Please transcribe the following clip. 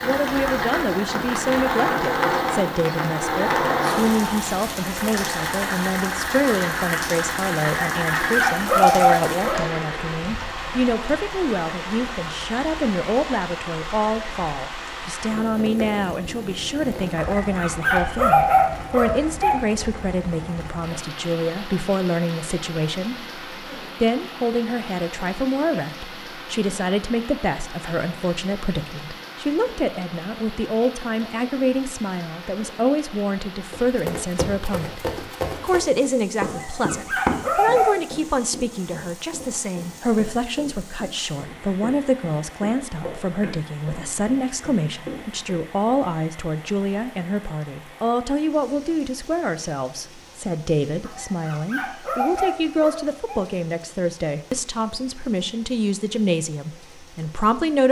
"What have we ever done that we should be so neglected?" said David Nesbitt, swinging himself from his motorcycle and landing squarely in front of Grace Harlow and Anne Pearson while they were out walking one afternoon. "You know perfectly well that you've been shut up in your old laboratory all fall. She's down on me now, and she'll be sure to think I organized the whole thing." For an instant, Grace regretted making the promise to Julia before learning the situation. Then, holding her head a trifle more erect, she decided to make the best of her unfortunate predicament. She looked at Edna with the old-time aggravating smile that was always warranted to further incense her opponent. "Of course it isn't exactly pleasant, but I'm going to keep on speaking to her just the same." Her reflections were cut short, for one of the girls glanced up from her digging with a sudden exclamation which drew all eyes toward Julia and her party. "I'll tell you what we'll do to square ourselves," said David, smiling. "We'll take you girls to the football game next Thursday." Miss Thompson's permission to use the gymnasium, and promptly notified